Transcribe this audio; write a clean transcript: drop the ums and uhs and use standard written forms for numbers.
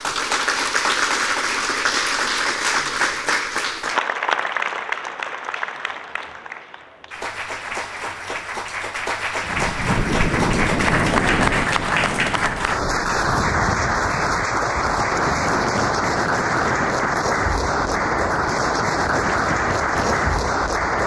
(no speech)